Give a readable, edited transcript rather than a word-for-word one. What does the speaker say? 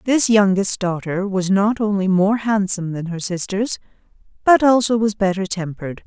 This youngest daughter was not only more handsome than her sisters, but also was better tempered.